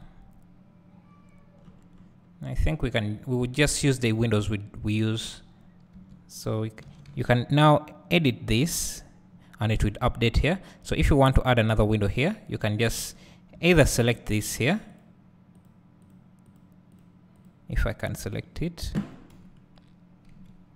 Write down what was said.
I think we would just use the windows we use. So you can now edit this and it will update here. So if you want to add another window here, you can just either select this here. If I can select it.